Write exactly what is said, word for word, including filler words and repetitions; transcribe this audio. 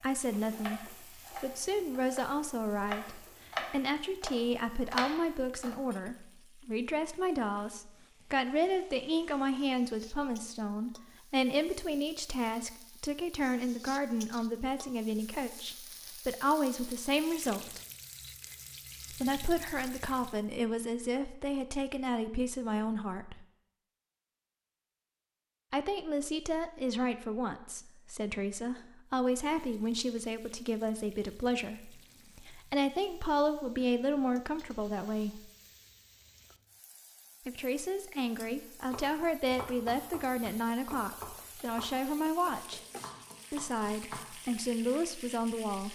I said nothing, but soon Rosa also arrived, and after tea I put all my books in order, redressed my dolls, got rid of the ink on my hands with pumice stone, and in between each task took a turn in the garden on the passing of any coach, but always with the same result. When I put her in the coffin, it was as if they had taken out a piece of my own heart. "I think Lisita is right for once," said Teresa, always happy when she was able to give us a bit of pleasure. "And I think Paula will be a little more comfortable that way." "If Teresa is angry, I'll tell her that we left the garden at nine o'clock. Then I'll show her my watch." We sighed, and soon Louis was on the wall.